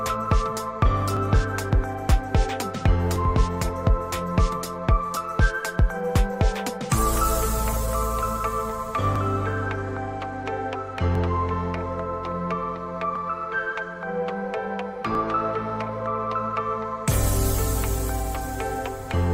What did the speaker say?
(no speech)